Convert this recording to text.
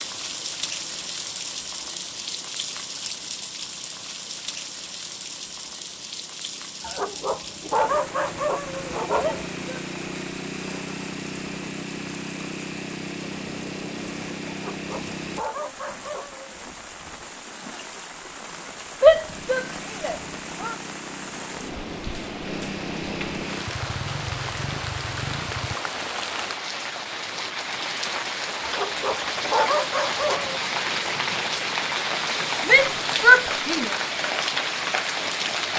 Mr. Peanut.